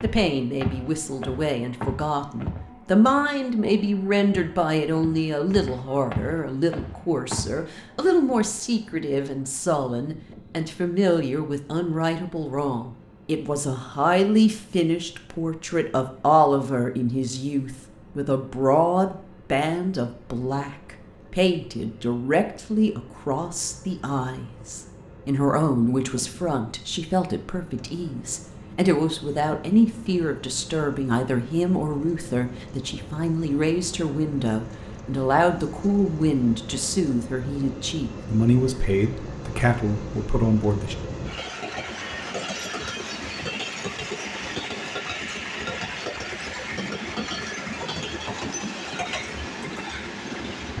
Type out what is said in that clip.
The pain may be whistled away and forgotten. The mind may be rendered by it only a little harder, a little coarser, a little more secretive and sullen, and familiar with unrightable wrong. It was a highly finished portrait of Oliver in his youth, with a broad band of black painted directly across the eyes. In her own, which was front, she felt at perfect ease, and it was without any fear of disturbing either him or Reuther that she finally raised her window and allowed the cool wind to soothe her heated cheek. The money was paid. The cattle were put on board the ship.